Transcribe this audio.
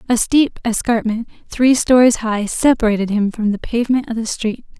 A steep escarpment, 3 stories high, separated him from the pavement of the street.